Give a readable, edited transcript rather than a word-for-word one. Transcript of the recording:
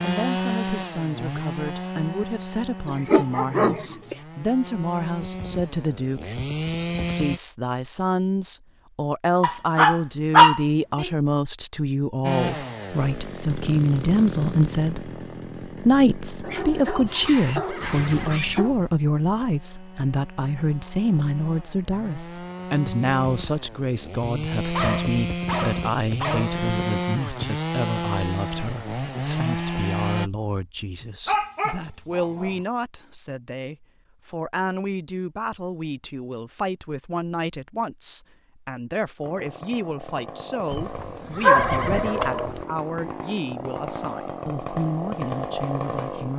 And then some of his sons recovered, and would have set upon Sir Marhaus. Then Sir Marhaus said to the Duke, "Cease thy sons, or else I will do the uttermost to you all." Right so came in a damsel and said, "Knights, be of good cheer, for ye are sure of your lives, and that I heard say my lord Sir Darras. And now such grace God hath sent me, that I hate her as much as ever I loved her. Thanked be our Lord Jesus." "That will we not," said they, "for an we do battle, we two will fight with one knight at once. And therefore, if ye will fight so, we will be ready at what hour ye will assign." Of Queen Morgan in a chamber by King